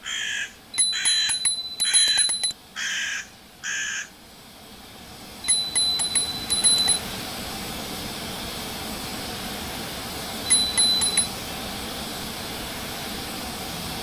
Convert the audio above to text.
(no speech)